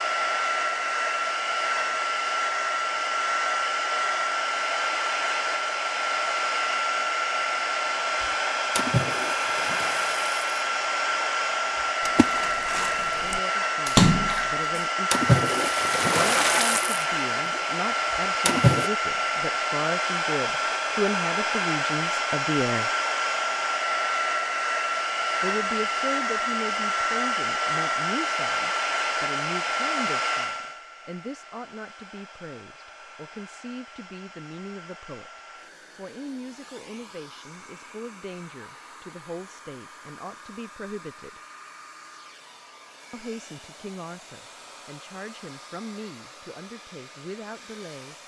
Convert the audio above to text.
Not absolutely wicked, but far from good, to inhabit the regions of the air. They would be afraid that he may be praising not new signs, but a new kind of sign, and this ought not to be praised, or conceived to be the meaning of the poet. For any musical innovation is full of danger to the whole state, and ought to be prohibited. I will hasten to King Arthur, and charge him from me to undertake without delay